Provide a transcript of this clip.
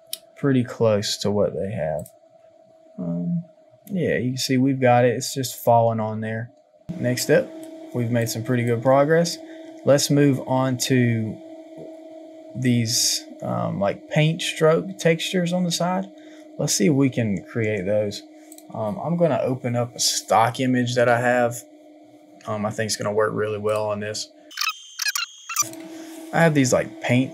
pretty close to what they have. Yeah, you can see we've got it. It's just falling on there. Next up, we've made some pretty good progress. Let's move on to these like paint stroke textures on the side. Let's see if we can create those. I'm going to open up a stock image that I have. I think it's going to work really well on this. I have these like paint